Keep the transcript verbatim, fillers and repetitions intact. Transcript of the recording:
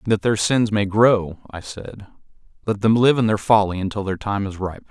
"That their sins may grow," I said. "Let them live in their folly until their time is ripe."